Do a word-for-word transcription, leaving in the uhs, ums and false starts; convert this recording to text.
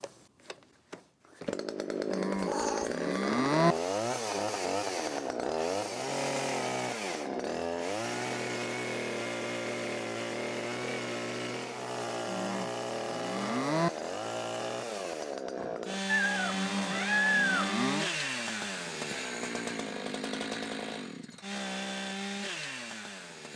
(no speech)